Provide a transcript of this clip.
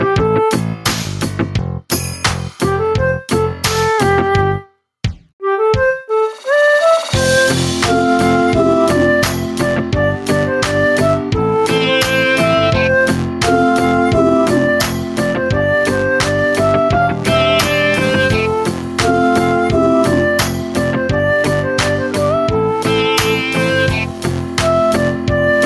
(no speech)